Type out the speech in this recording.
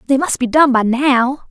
They must be done by now.